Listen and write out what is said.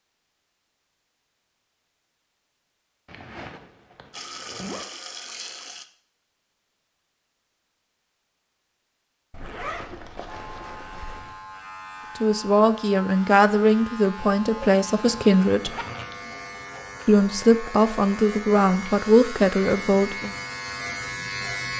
To his war gear and gathering to the appointed place of his kindred. Glun slipped off onto the ground, but Wolfcattle abode